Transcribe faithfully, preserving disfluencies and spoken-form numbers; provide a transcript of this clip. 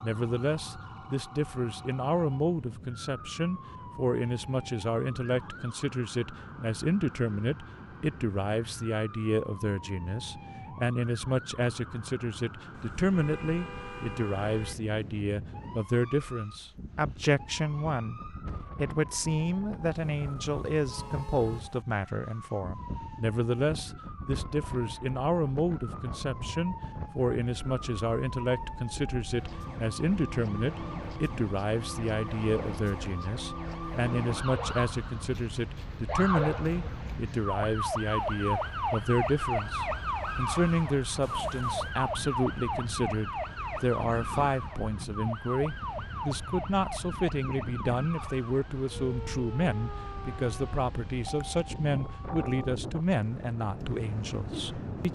Nevertheless, this differs in our mode of conception, for inasmuch as our intellect considers it as indeterminate, it derives the idea of their genus, and inasmuch as it considers it determinately, it derives the idea of their difference. Objection one. It would seem that an angel is composed of matter and form. Nevertheless, this differs in our mode of conception, for inasmuch as our intellect considers it as indeterminate, it derives the idea of their genus, and inasmuch as it considers it determinately, it derives the idea of their difference. Concerning their substance absolutely considered, there are five points of inquiry. This could not so fittingly be done if they were to assume true men, because the properties of such men would lead us to men and not to angels.